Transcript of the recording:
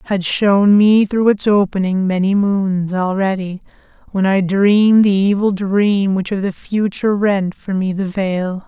had shown me through its opening many moons already, when I dreamed the evil dream which of the future rent for me the veil.